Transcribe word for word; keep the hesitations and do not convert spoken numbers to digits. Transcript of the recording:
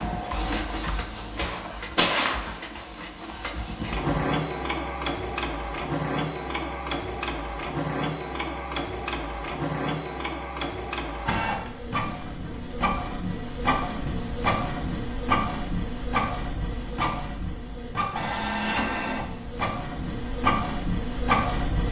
(no speech)